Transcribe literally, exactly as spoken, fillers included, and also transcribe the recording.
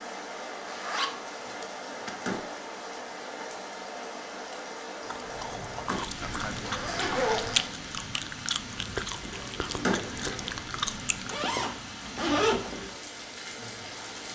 (no speech)